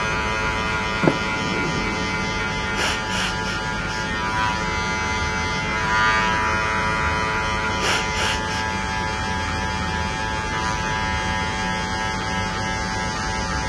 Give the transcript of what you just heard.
(no speech)